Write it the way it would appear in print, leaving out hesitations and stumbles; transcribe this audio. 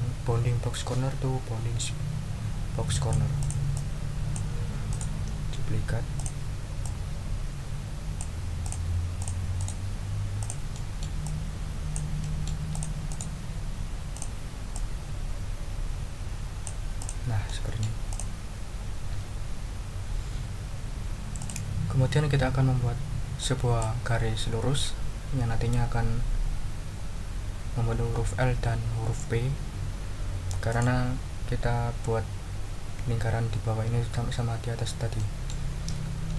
bounding box corner to bounding box corner. Duplicate. Nah, seperti ini. Kemudian kita akan membuat sebuah garis lurus yang nantinya akan membentuk huruf L dan huruf P, karena kita buat lingkaran di bawah ini sama di atas tadi.